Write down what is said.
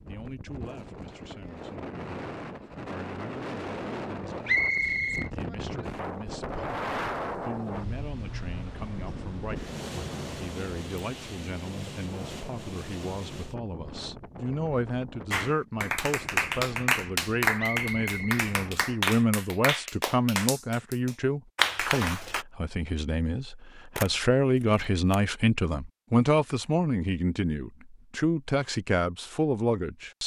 The only two left, Mr. Samuelson, are Mr. and Miss Potter, whom we met on the train coming up from Brighton. A very delightful gentleman, and most popular he was with all of us. You know I've had to desert my post as president of the great amalgamated meeting of the Free Women of the West to come and look after you two. Cullen, I think his name is, has fairly got his knife into them. Went off this morning, he continued. 2 taxicabs full of luggage.